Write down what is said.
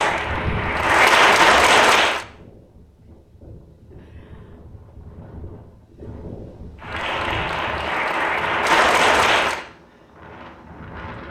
(no speech)